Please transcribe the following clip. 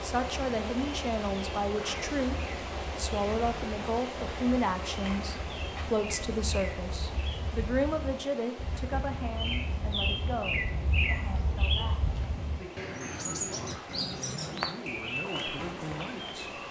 Such are the hidden channels by which truth, swallowed up in the gulf of human actions, floats to the surface. The groom of the gibbet took up a hand and let it go. The hand fell back. Ooh, I know, political notes.